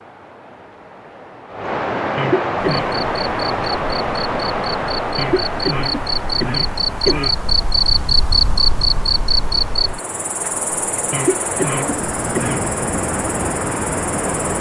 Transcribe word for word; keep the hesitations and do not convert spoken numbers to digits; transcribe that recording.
(no speech)